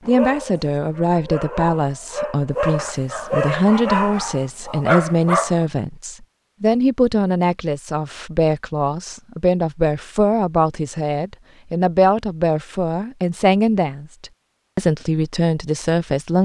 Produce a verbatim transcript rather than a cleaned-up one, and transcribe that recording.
The ambassador arrived at the palace of the princess with a hundred horses and as many servants. Then he put on a necklace of bear claws, a band of bear fur about his head, and a belt of bear fur, and sang and danced. Presently returned to the surface